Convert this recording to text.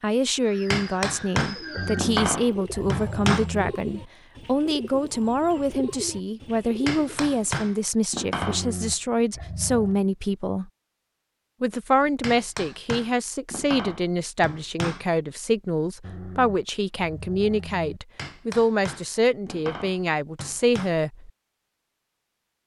I assure you in God's name that he is able to overcome the dragon. Only go tomorrow with him to see whether he will free us from this mischief which has destroyed so many people." With the foreign domestic, he has succeeded in establishing a code of signals by which he can communicate, with almost a certainty of being able to see her.